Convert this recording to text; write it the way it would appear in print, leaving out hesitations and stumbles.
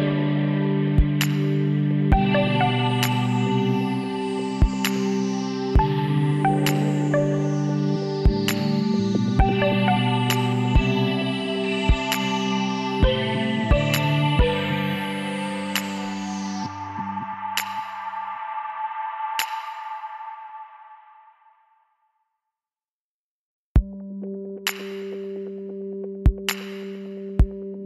(no speech)